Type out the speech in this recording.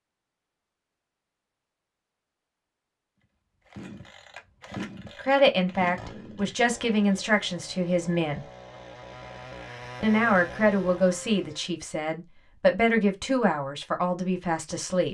Credit, in fact, was just giving instructions to his men. In an hour, Credit will go see, the chief said, but better give 2 hours for all to be fast asleep.